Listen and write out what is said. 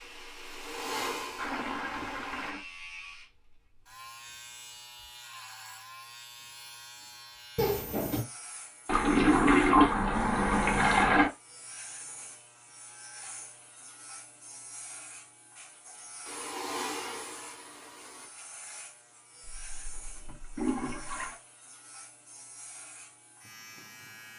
(no speech)